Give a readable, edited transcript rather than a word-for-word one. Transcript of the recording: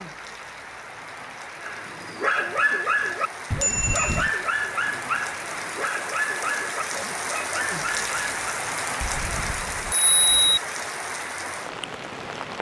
(no speech)